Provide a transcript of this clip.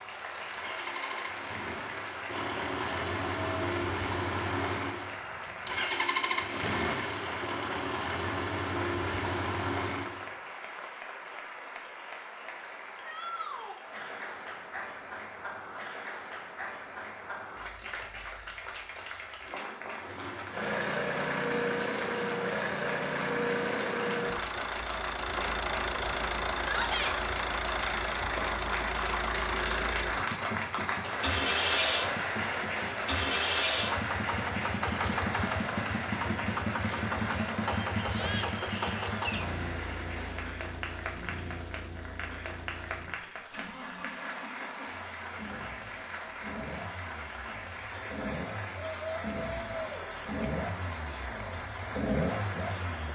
(no speech)